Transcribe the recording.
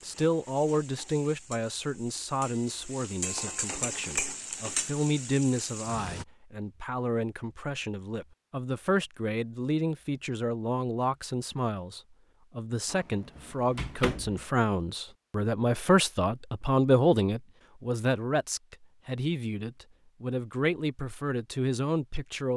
Still, all were distinguished by a certain sodden swarthiness of complexion, a filmy dimness of eye, and pallor and compression of lip. Of the first grade, the leading features are long locks and smiles. Of the second, frogged coats and frowns. That my first thought, upon beholding it, was that Retzk, had he viewed it, would have greatly preferred it to his own pictorial